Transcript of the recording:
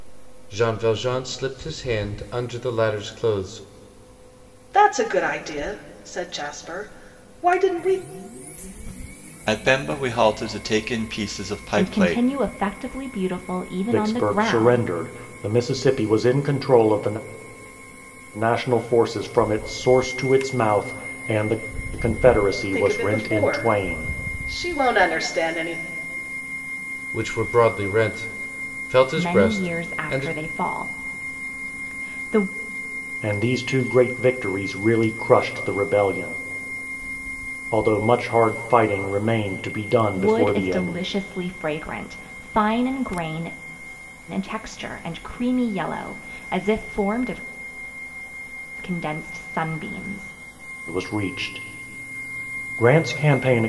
Jean Valjean slipped his hand under the latter's clothes. "That's a good idea," said Jasper. "Why didn't we—" At Bemba we halted to take in pieces of pipe plate. And continue effectively beautiful even on the ground. Vicksburg surrendered. The Mississippi was in control of the national forces from its source to its mouth, and the Confederacy was rent in twain. She won't understand anything. Which were broadly rent, felt his breast, many years after they fall. And these two great victories really crushed the rebellion. Although much hard fighting remained to be done before the end. Wood is deliciously fragrant, fine in grain and texture, and creamy yellow, as if formed of condensed sunbeams. It was reached. Grant's campaign